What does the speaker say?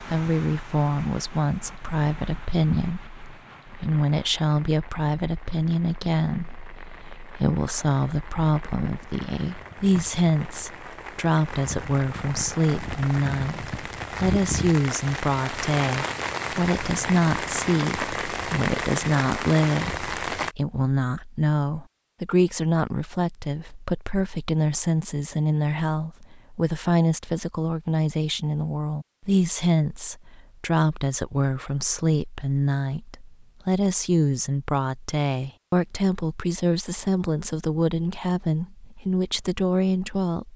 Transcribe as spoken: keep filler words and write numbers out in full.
Every reform was once a private opinion, and when it shall be a private opinion again, it will solve the problem of the age. These hints, dropped as it were from sleep and night, let us use in broad day. What it does not see, what it does not live, it will not know. The Greeks are not reflective, but perfect in their senses and in their health, with the finest physical organization in the world. These hints, dropped as it were from sleep and night, let us use in broad day. York Temple preserves the semblance of the wooden cabin in which the Dorian dwelt.